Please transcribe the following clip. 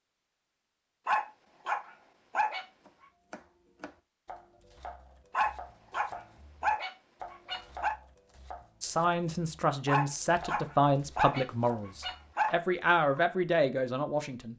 Science and stratagems set at defiance public morals. Every hour of every day goes on at Washington.